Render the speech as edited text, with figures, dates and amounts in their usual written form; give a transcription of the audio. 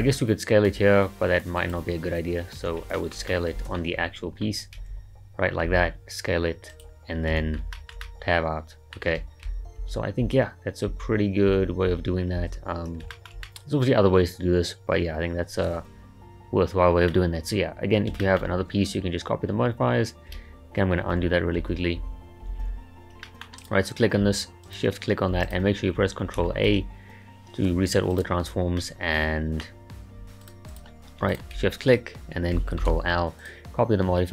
I guess we could scale it here, but that might not be a good idea. So I would scale it on the actual piece, right, like that, scale it, and then tab out. Okay, so I think, yeah, that's a pretty good way of doing that. There's obviously other ways to do this, but yeah, I think that's a worthwhile way of doing that. So yeah, again, if you have another piece, you can just copy the modifiers. Again, I'm going to undo that really quickly. Right, so click on this, shift click on that, and make sure you press Ctrl A to reset all the transforms, and right, shift click and then Ctrl L, copy the modifier